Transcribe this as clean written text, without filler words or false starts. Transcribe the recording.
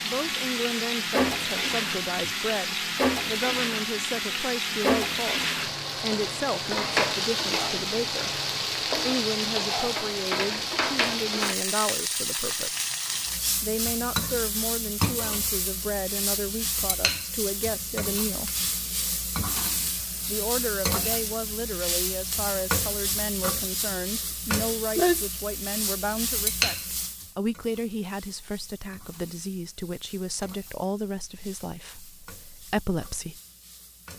Both England and France have subsidized bread. The government has set a price below cost, and itself makes up the difference to the baker. England has appropriated $200 million for the purpose. They may not serve more than 2 ounces of bread and other wheat products to a guest at a meal. The order of the day was literally, as far as colored men were concerned, no rights which white men were bound to respect. A week later he had his first attack of the disease to which he was subject all the rest of his life. Epilepsy.